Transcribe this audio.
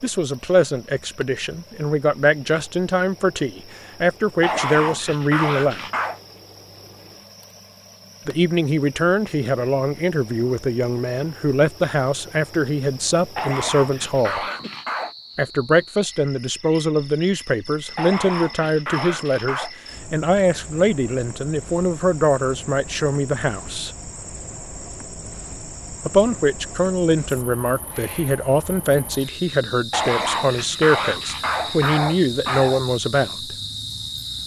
This was a pleasant expedition, and we got back just in time for tea, after which there was some reading aloud. The evening he returned, he had a long interview with a young man who left the house after he had supped in the servants' hall. After breakfast and the disposal of the newspapers, Linton retired to his letters, and I asked Lady Linton if one of her daughters might show me the house. Upon which Colonel Linton remarked that he had often fancied he had heard steps on his staircase, when he knew that no one was about.